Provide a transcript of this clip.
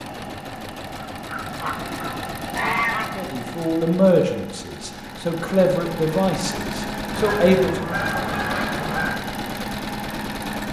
For all emergencies, so clever at devices, so able to